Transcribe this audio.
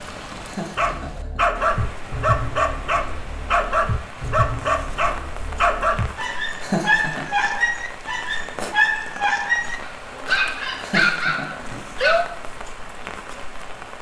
(no speech)